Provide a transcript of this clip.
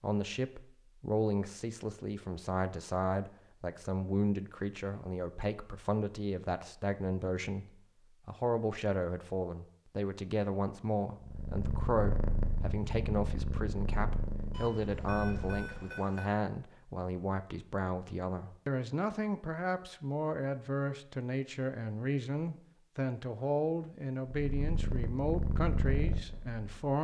On the ship, rolling ceaselessly from side to side, like some wounded creature on the opaque profundity of that stagnant ocean, a horrible shadow had fallen. They were together once more, and the crow, having taken off his prison cap, held it at arm's length with one hand, while he wiped his brow with the other. There is nothing perhaps more adverse to nature and reason than to hold in obedience remote countries and foreign